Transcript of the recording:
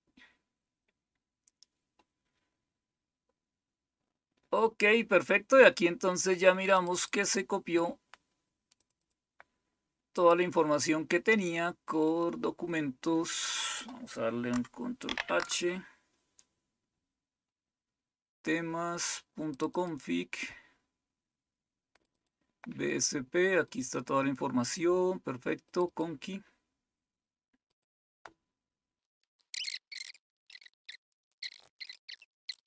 Ok, perfecto. Y aquí entonces ya miramos que se copió toda la información que tenía con documentos. Vamos a darle un control H. Temas.config. BSP, aquí está toda la información. Perfecto, conky.